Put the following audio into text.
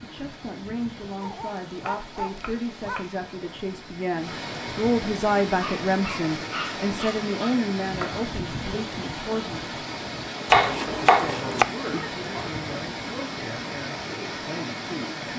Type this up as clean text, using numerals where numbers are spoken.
Chestnut ranged alongside the off bay 30 seconds after the chase began, rolled his eye back at Remsen, and said in the only manner open to policemen toward him, "I didn't say another word. He just moved right close to him and claimed to speak.